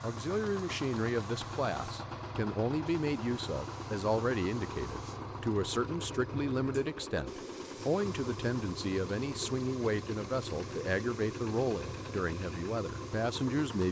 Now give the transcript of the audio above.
Auxiliary machinery of this class can only be made use of, as already indicated, to a certain strictly limited extent, owing to the tendency of any swinging weight in a vessel to aggravate the rolling during heavy weather. Passengers may